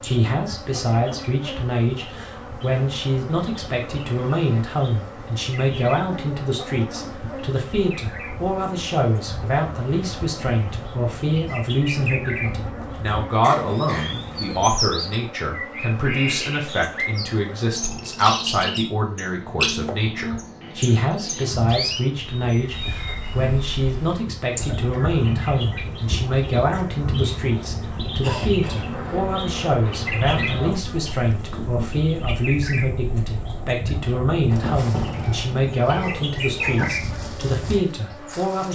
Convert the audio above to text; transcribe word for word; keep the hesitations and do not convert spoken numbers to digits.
She has, besides, reached an age when she is not expected to remain at home, and she may go out into the streets, to the theatre, or other shows, without the least restraint or fear of losing her dignity. Now God alone, the author of nature, can produce an effect into existence outside the ordinary course of nature. She has, besides, reached an age when she is not expected to remain at home, and she may go out into the streets, to the theatre, or other shows, without the least restraint or fear of losing her dignity. Expected to remain at home, and she may go out into the streets, to the theatre, or other